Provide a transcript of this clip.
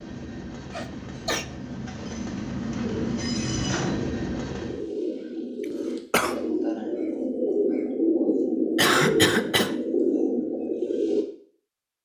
(no speech)